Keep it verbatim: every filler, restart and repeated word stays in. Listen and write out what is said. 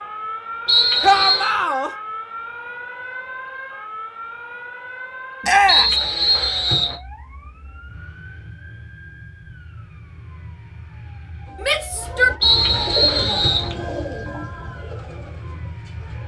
Come on! Ah! Mister